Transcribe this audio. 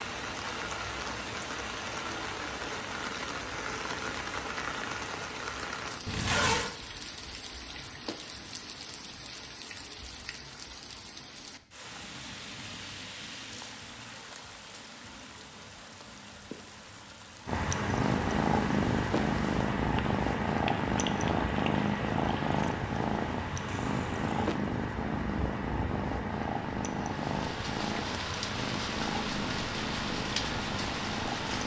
(no speech)